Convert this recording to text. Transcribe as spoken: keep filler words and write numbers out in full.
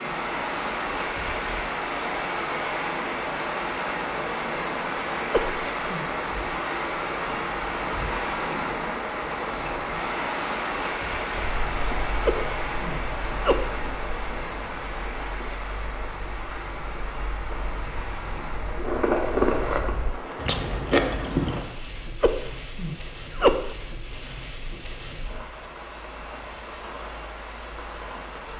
(no speech)